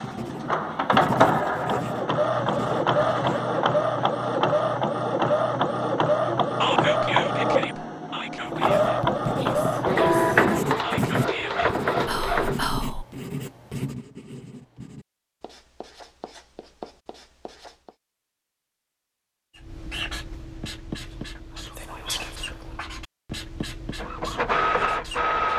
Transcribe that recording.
(no speech)